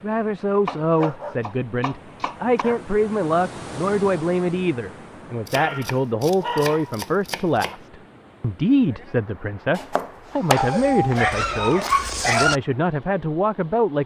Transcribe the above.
"Rather so," said Gudbrand. "I can't praise my luck, nor do I blame it either." And with that he told the whole story from first to last. "Indeed," said the princess, "I might have married him if I chose, and then I should not have had to walk about like